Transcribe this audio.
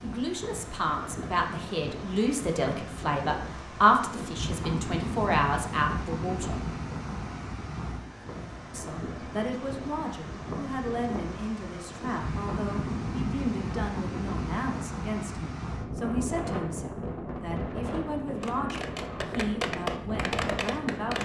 Glutinous parts about the head lose their delicate flavour after the fish has been 24 hours out of the water. So that it was Roger who had led him into this trap, although he deemed it done with no malice against him. So he said to himself that if he went with Roger, he went a roundabout